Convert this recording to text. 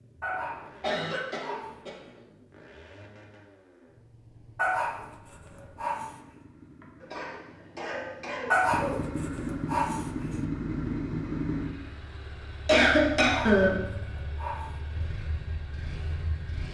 (no speech)